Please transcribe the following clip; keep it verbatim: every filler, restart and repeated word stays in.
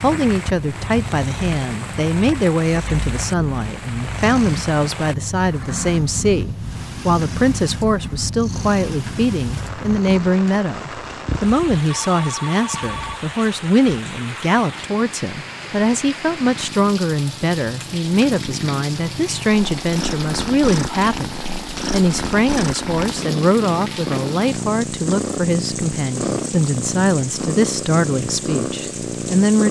Holding each other tight by the hand, they made their way up into the sunlight and found themselves by the side of the same sea, while the prince's horse was still quietly feeding in the neighboring meadow. The moment he saw his master, the horse whinnied and galloped towards him. But as he felt much stronger and better, he made up his mind that this strange adventure must really have happened, and he sprang on his horse and rode off with a light heart to look for his companion. Listened in silence to this startling speech, and then